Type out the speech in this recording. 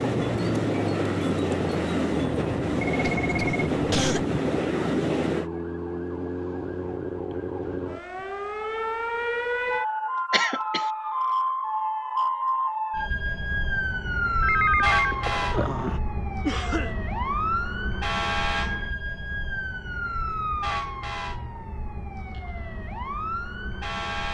(no speech)